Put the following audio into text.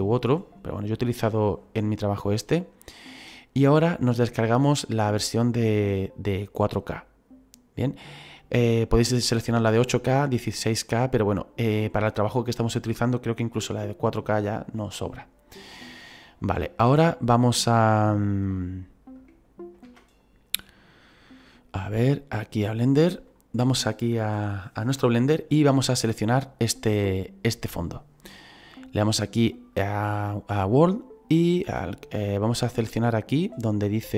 u otro, pero bueno, yo he utilizado en mi trabajo este. Y ahora nos descargamos la versión de 4K. Bien, podéis seleccionar la de 8K, 16K, pero bueno, para el trabajo que estamos utilizando creo que incluso la de 4K ya nos sobra. Vale, ahora vamos a ver, aquí a Blender. Vamos aquí a nuestro Blender y vamos a seleccionar este fondo. Le damos aquí a World y vamos a seleccionar aquí donde dice